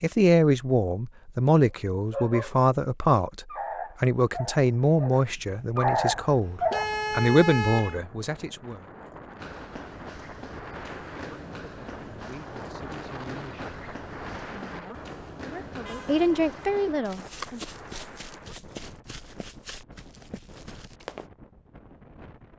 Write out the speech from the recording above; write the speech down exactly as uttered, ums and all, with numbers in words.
If the air is warm, the molecules will be farther apart, and it will contain more moisture than when it is cold. And the ribbon boarder was at its work. Aiden drank very little.